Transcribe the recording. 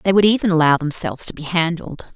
They would even allow themselves to be handled.